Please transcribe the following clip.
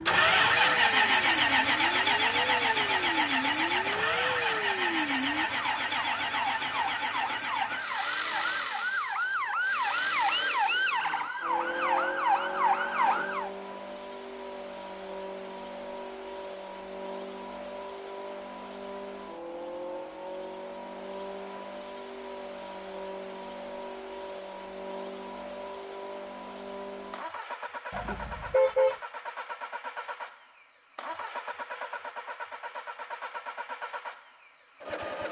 (no speech)